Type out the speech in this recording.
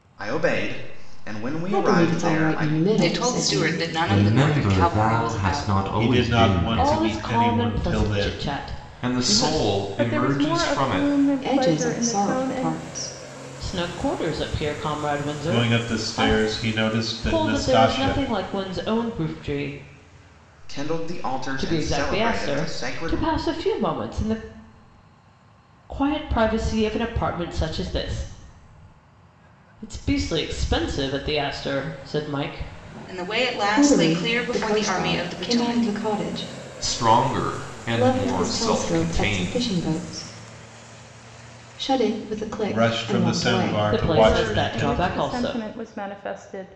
I obeyed, and when we arrived there, they told the steward that none of the northern cavalry was about. He did not want to meet anyone till then. And the soul emerges from it. Edges of sorrowful parts. Snug quarters up here, Comrade Windsor. Going up the stairs, he noticed that Nastasha, nothing like one's own roof tree, kindled the altars and celebrated the sacred. To pass a few moments in the quiet privacy of an apartment such as this. It's beastly expensive at the Astor, said Mike. And the way at last lay clear before the army of the Potomac. The cottage. Stronger and more self-contained. Fishing boats. Shut in with a click. Rushed from the soundbar to watch her. That drawback also. Sentiment was manifested